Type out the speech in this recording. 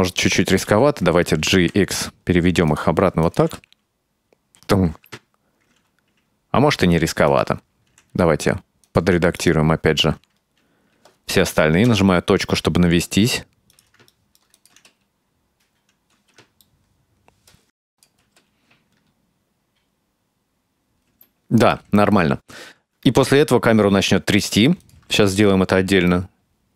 Может, чуть-чуть рисковато. Давайте GX переведем их обратно вот так. А может и не рисковато. Давайте подредактируем опять же все остальные. Нажимаю точку, чтобы навестись. Да, нормально. И после этого камеру начнет трясти. Сейчас сделаем это отдельно.